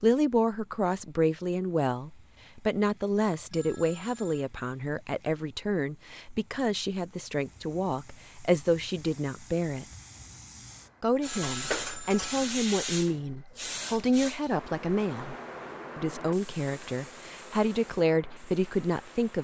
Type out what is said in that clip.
Lily bore her cross bravely and well, but not the less did it weigh heavily upon her at every turn, because she had the strength to walk as though she did not bear it. Go to him and tell him what you mean, holding your head up like a man. His own character, had he declared that he could not think of